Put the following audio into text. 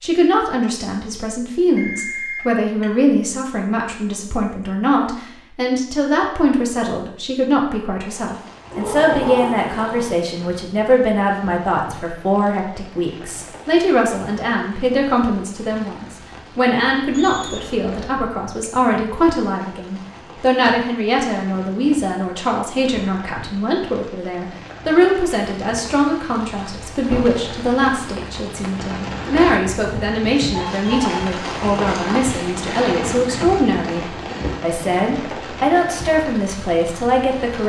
She could not understand his present feelings, whether he were really suffering much from disappointment or not, and till that point were settled, she could not be quite herself. And so began that conversation which had never been out of my thoughts for 4 hectic weeks. Lady Russell and Anne paid their compliments to their wives, when Anne could not but feel that Uppercross was already quite alive again. Though neither Henrietta, nor Louisa, nor Charles Hayter, nor Captain Wentworth were there, the room presented as strong a contrast as could be wished to the last state she had seen it in. Mary spoke with animation of their meeting with, or rather missing, Mr. Elliot so extraordinarily. I said, I don't stir from this place till I get the correct